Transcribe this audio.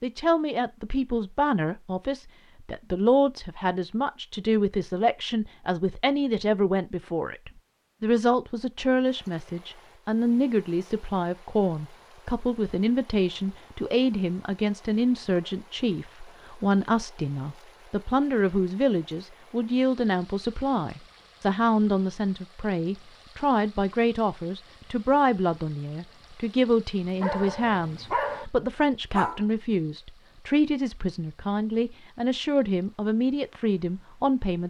They tell me at the People's Banner office that the Lords have had as much to do with this election as with any that ever went before it." The result was a churlish message and a niggardly supply of corn, coupled with an invitation to aid him against an insurgent chief, one Astina, the plunder of whose villages would yield an ample supply. The hound on the scent of prey tried by great offers to bribe Laudonnière to give Outinne into his hands, but the French captain refused, treated his prisoner kindly, and assured him of immediate freedom on payment